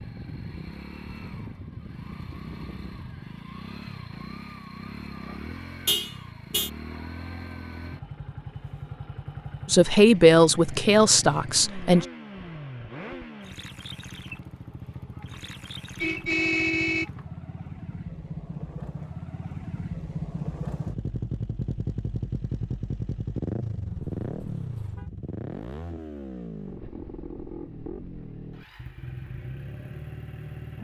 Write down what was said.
Of hay bales with kale stalks and